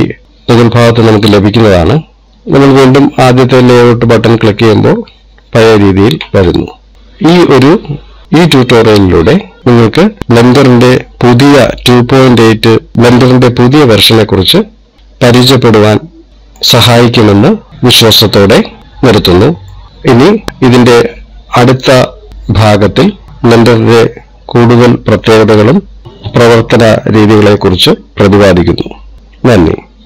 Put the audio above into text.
മുകൾ ഭാഗത്ത് നമുക്ക് ലഭിക്കുന്നതാണ്. നമ്മൾ വീണ്ടും ആദ്യത്തെ ലേഔട്ട് ബട്ടൺ ക്ലിക്ക് ചെയ്യുമ്പോൾ പഴയ രീതിയിൽ വരുന്നു. ഈ ട്യൂട്ടോറിയലിലൂടെ നിങ്ങൾക്ക് ബ്ലെൻഡറിന്റെ പുതിയ 2.8 ബ്ലെൻഡറിന്റെ പുതിയ വെർഷനെ കുറിച്ച് പരിചയപ്പെടുവാൻ സഹായിക്കുമെന്ന് വിശ്വാസത്തോടെ നിർത്തുന്നു. ഇനി ഇതിന്റെ അടുത്ത ഭാഗത്തിൽ ബ്ലെൻഡറിന്റെ കൂടുതൽ പ്രത്യേകതകളും പ്രവർത്തന രീതികളെക്കുറിച്ച് പ്രതിപാദിക്കുന്നു. നന്ദി.